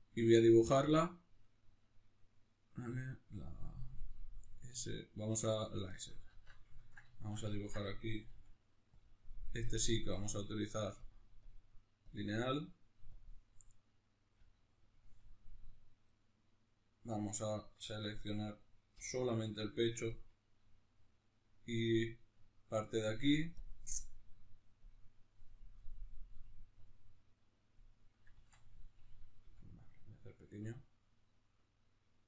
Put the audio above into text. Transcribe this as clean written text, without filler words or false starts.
y voy a dibujarla. A ver, la S, vamos a la S. Vamos a dibujar aquí. Este sí que vamos a utilizar lineal. Vamos a seleccionar solamente el pecho y parte de aquí. Voy a hacer pequeño.